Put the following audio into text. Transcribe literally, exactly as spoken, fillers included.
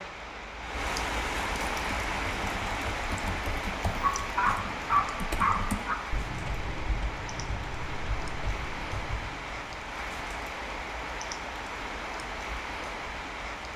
(no speech)